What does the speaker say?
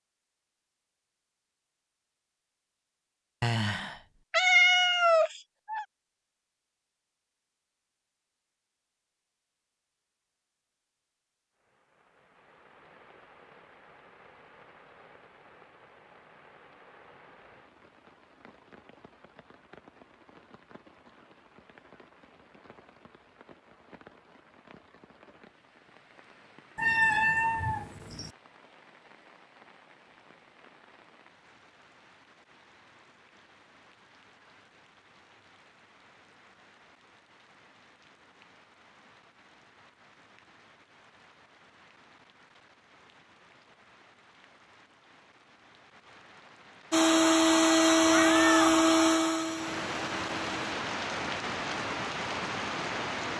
(no speech)